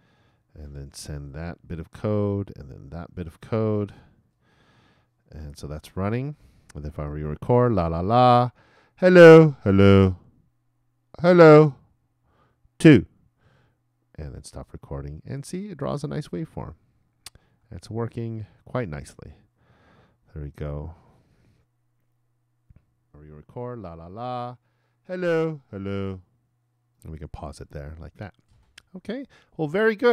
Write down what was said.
and then send that bit of code, and then that bit of code. And so that's running. And if I re-record, la la la, hello, hello, hello, 2. And then stop recording, and see, it draws a nice waveform. It's working quite nicely. There we go. Re-record, la la la, hello, hello. And we can pause it there like that. Okay, well, very good.